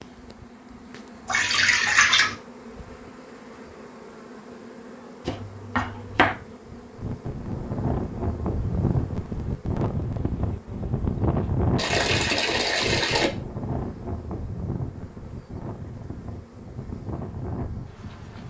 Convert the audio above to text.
(no speech)